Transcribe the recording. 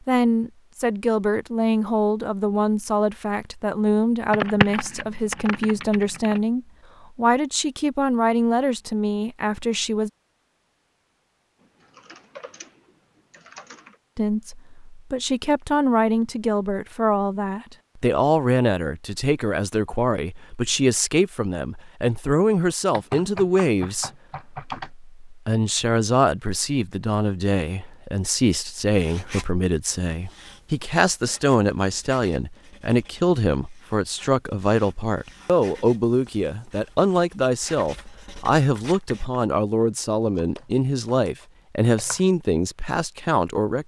"Then," said Gilbert, laying hold of the one solid fact that loomed out of the mist of his confused understanding, "why did she keep on writing letters to me after she was But she kept on writing to Gilbert for all that. They all ran at her to take her as their quarry, but she escaped from them, and throwing herself into the waves, and Shahrazad perceived the dawn of day, and ceased saying her permitted say. He cast the stone at my stallion, and it killed him, for it struck a vital part. Know, O Bulukiya, that unlike thyself, I have looked upon our Lord Solomon in his life, and have seen things past count or record.